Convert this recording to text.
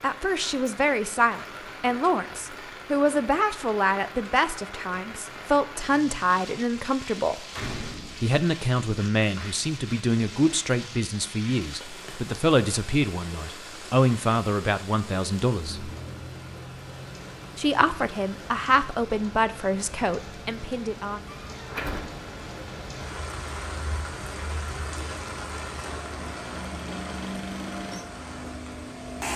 At first she was very silent, and Lawrence, who was a bashful lad at the best of times, felt tongue-tied and uncomfortable. He had an account with a man who seemed to be doing a good straight business for years, but the fellow disappeared one night, owing father about $1,000. She offered him a half-open bud for his coat and pinned it on.